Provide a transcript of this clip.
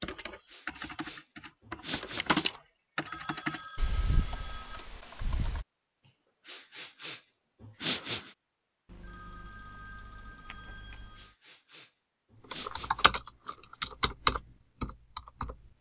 (no speech)